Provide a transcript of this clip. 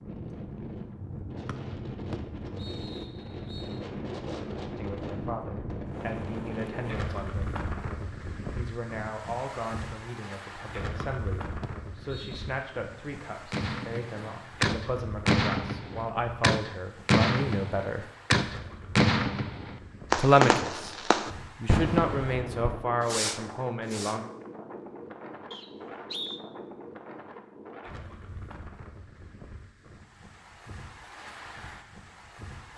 with my father, and being in attendance on him. These were now all gone to a meeting of the public assembly, so she snatched up 3 cups, carried them off in the bosom of her dress, while I followed her, for I knew no better. Telemachus, you should not remain so far away from home any longer.